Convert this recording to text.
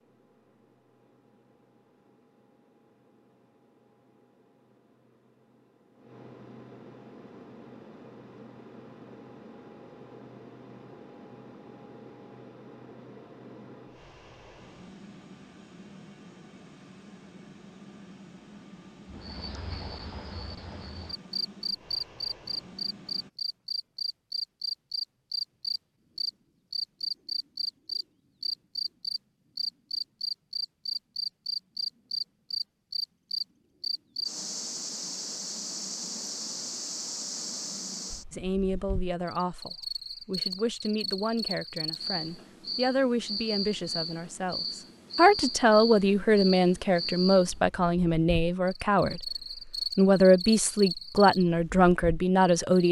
Is amiable, the other awful. We should wish to meet the one character in a friend, the other we should be ambitious of in ourselves. Hard to tell whether you hurt a man's character most by calling him a knave or a coward, and whether a beastly glutton or drunkard be not as odious